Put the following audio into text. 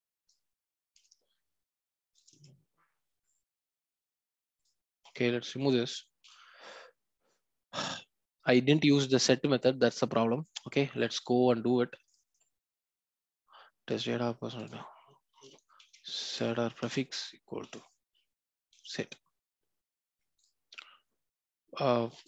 Okay, let's remove this. I didn't use the set method. That's the problem. Okay, let's go and do it. Test data person set our prefix equal to set.